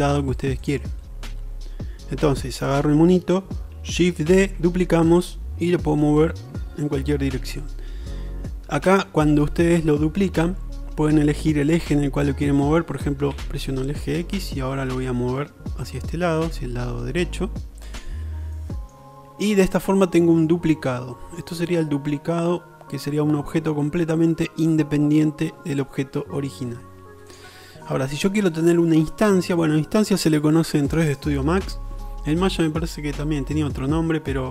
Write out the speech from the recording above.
lado que ustedes quieren. Entonces agarro el monito, Shift D, duplicamos y lo puedo mover en cualquier dirección. Acá cuando ustedes lo duplican pueden elegir el eje en el cual lo quieren mover. Por ejemplo, presiono el eje X y ahora lo voy a mover hacia este lado, hacia el lado derecho. Y de esta forma tengo un duplicado. Esto sería el duplicado, que sería un objeto completamente independiente del objeto original. Ahora, si yo quiero tener una instancia, bueno, instancia se le conoce en 3D Studio Max. El Maya me parece que también tenía otro nombre, pero